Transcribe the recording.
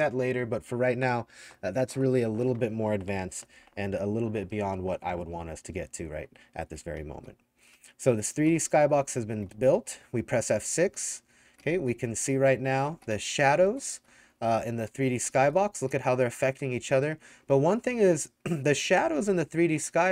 that later, but for right now, that's really a little bit more advanced and a little bit beyond what I would want us to get to right at this very moment. So this 3D skybox has been built. We press F6. Okay, we can see right now the shadows in the 3D skybox. Look at how they're affecting each other. But one thing is the shadows in the 3D sky